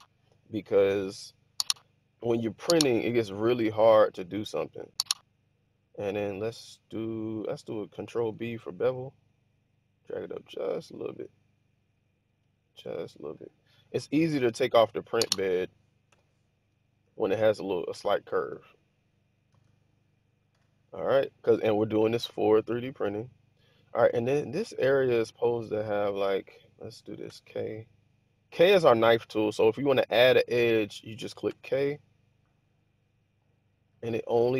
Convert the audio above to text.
because when you're printing, it gets really hard to do something. And then let's do a Control B for bevel. Drag it up just a little bit. Just a little bit. It's easy to take off the print bed when it has a slight curve. All right, and we're doing this for 3D printing. All right, and then this area is supposed to have like, let's do this, K. K is our knife tool. So if you want to add an edge, you just click K. And it only